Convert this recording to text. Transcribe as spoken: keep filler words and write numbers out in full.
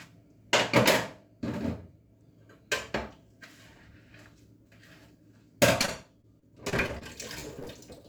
(no speech)